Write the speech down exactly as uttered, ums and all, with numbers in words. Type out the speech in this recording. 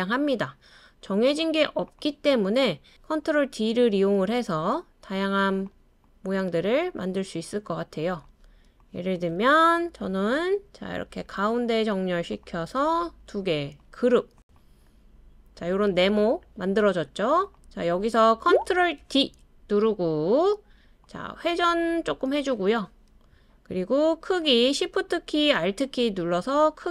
합니다. 정해진 게 없기 때문에 컨트롤 D를 이용을 해서 다양한 모양들을 만들 수 있을 것 같아요. 예를 들면 저는 자 이렇게 가운데 정렬시켜서 두 개 그룹, 자 요런 네모 만들어졌죠. 자 여기서 컨트롤 D 누르고 자 회전 조금 해주고요. 그리고 크기 시프트 키, 알트 키 눌러서 크기